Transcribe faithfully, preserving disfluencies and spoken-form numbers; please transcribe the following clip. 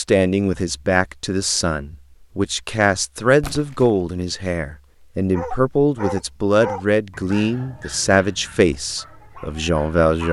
standing with his back to the sun, which cast threads of gold in his hair, and empurpled with its blood-red gleam the savage face of Jean Valjean.